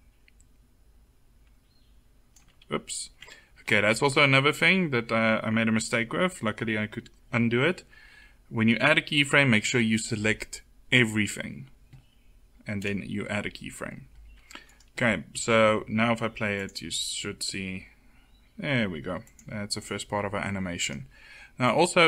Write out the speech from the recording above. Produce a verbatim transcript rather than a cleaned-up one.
Oops. Okay, that's also another thing that uh, I made a mistake with. Luckily, I could undo it. When you add a keyframe, make sure you select everything. And then you add a keyframe. Okay, so now if I play it, you should see... There we go. That's the first part of our animation. Now also,